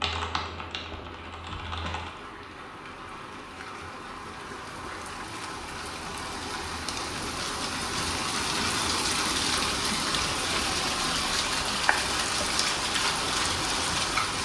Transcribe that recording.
(no speech)